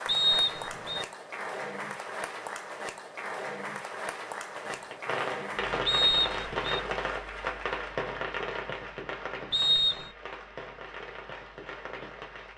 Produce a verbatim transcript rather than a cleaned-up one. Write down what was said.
(no speech)